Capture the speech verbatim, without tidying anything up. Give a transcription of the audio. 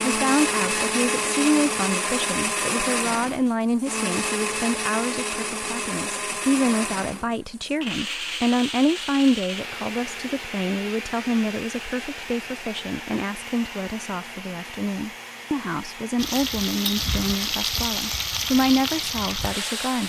We found out that he was exceedingly fond of fishing, that with a rod and line in his hand he would spend hours of perfect happiness, even without a bite to cheer him. And on any fine day that called us to the plain, we would tell him that it was a perfect day for fishing, and ask him to let us off for the afternoon. In the house was an old woman named Doña Pascuala, whom I never saw without a cigar in